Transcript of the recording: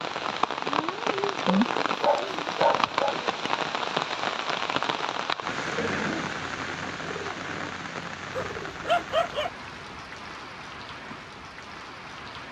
(no speech)